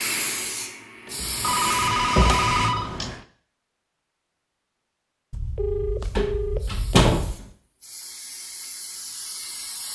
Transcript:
(no speech)